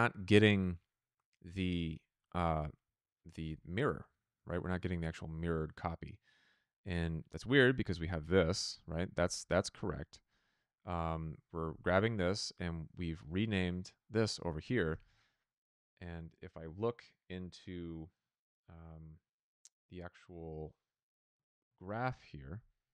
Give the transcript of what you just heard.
not getting the mirror, right? We're not getting the actual mirrored copy. And that's weird because we have this, right? That's correct. We're grabbing this and we've renamed this over here. And if I look into the actual graph here,